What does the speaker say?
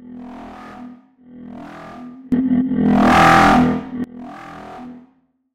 (no speech)